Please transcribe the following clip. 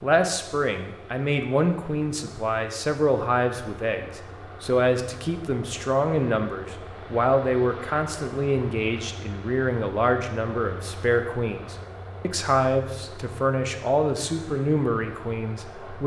Last spring, I made one queen supply several hives with eggs, so as to keep them strong in numbers, while they were constantly engaged in rearing a large number of spare queens. 6 hives to furnish all the supernumerary queens